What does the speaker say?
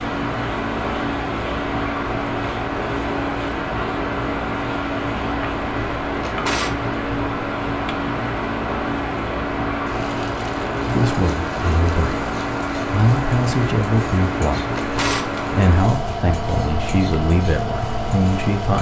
This will over on the passage of a brief while, and how thankfully she would leave Evelyn, whom she thought